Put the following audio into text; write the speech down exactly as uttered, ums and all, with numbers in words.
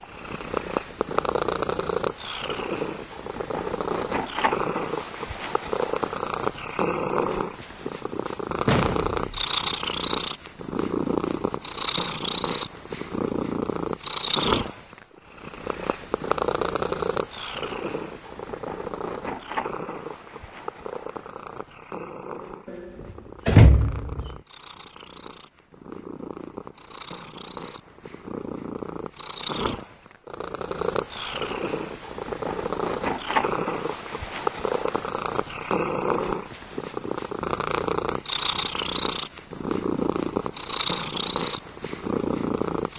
(no speech)